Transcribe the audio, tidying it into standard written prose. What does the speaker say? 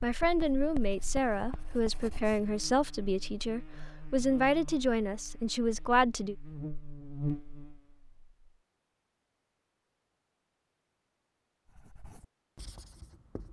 My friend and roommate, Sarah, who is preparing herself to be a teacher, was invited to join us, and she was glad to do.